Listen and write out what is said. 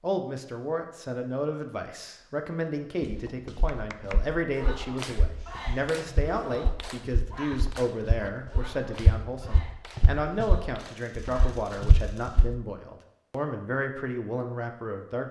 Old Mr. Worth sent a note of advice, recommending Katie to take a quinine pill every day that she was away, never to stay out late, because the dews over there were said to be unwholesome, and on no account to drink a drop of water which had not been boiled. A warm and very pretty woolen wrapper of dark